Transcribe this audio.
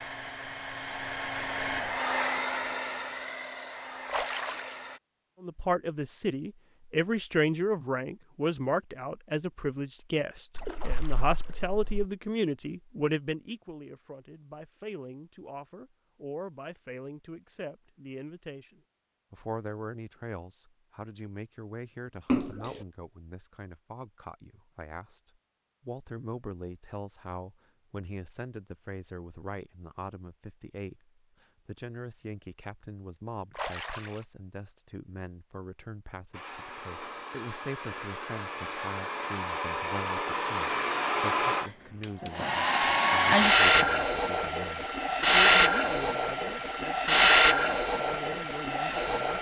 On the part of the city, every stranger of rank was marked out as a privileged guest, and the hospitality of the community would have been equally affronted by failing to offer or by failing to accept the invitation. Before there were any trails, how did you make your way here to hunt the mountain goat when this kind of fog caught you? I asked. Walter Moberly tells how, when he ascended the Fraser with Wright in the autumn of '58, the generous Yankee captain was mobbed by penniless and destitute men for return passage to the coast. It was safer to ascend such wild streams than to run with the current. There were countless canoes in the